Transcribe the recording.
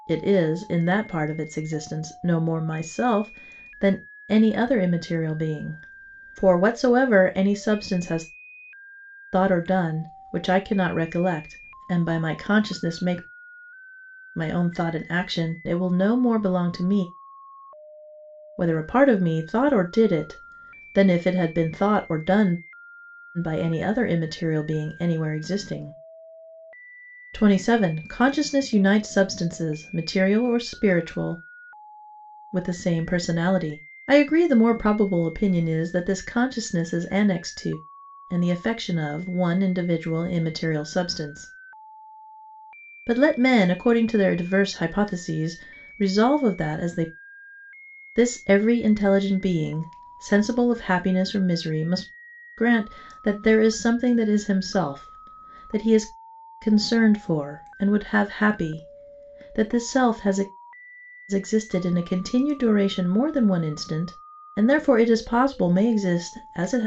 It is, in that part of its existence, no more myself than any other immaterial being. For whatsoever any substance has thought or done, which I cannot recollect, and by my consciousness make my own thought and action, it will no more belong to me, whether a part of me thought or did it, than if it had been thought or done by any other immaterial being anywhere existing. 27. Consciousness unites substances, material or spiritual, with the same personality. I agree the more probable opinion is that this consciousness is annexed to, and the affection of, one individual immaterial substance. But let men, according to their diverse hypotheses, resolve of that as they this every intelligent being, sensible of happiness or misery, must grant that there is something that is himself, that he is concerned for, and would have happy, that this self has existed in a continued duration more than one instant, and therefore it is possible may exist as it